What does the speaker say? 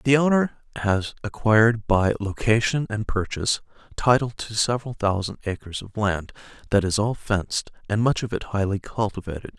The owner has acquired by location and purchase title to several thousand acres of land that is all fenced and much of it highly cultivated.